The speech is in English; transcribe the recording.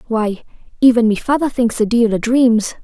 Why, even me father thinks a deal o' dreams.